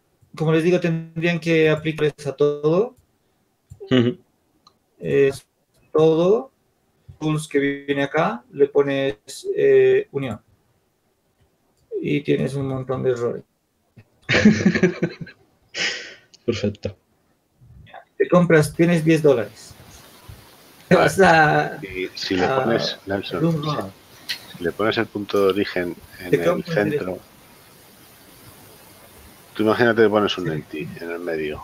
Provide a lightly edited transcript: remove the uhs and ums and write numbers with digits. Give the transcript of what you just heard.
como les digo, tendrían que aplicarles a todo. Todo, tools que viene acá, le pones unión. Y tienes un montón de errores. Perfecto. Te compras, tienes $10. Te vas a... Si le pones, Nelson, si le pones el punto de origen en el centro, tú imagínate que pones un lenti en el medio